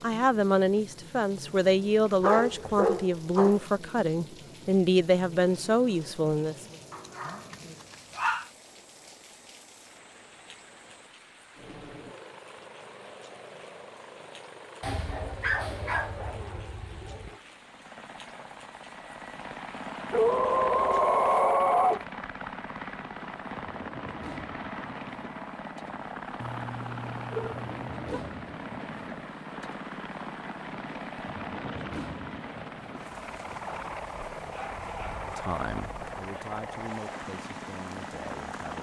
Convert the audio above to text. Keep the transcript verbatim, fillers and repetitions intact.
I have them on an east fence where they yield a large quantity of bloom for cutting. Indeed, they have been so useful in this. Time. I retire to remote places during the day and have a